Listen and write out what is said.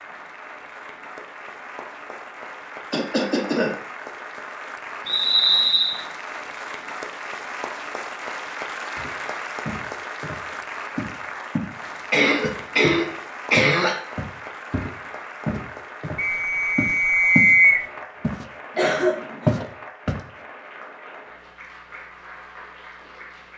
(no speech)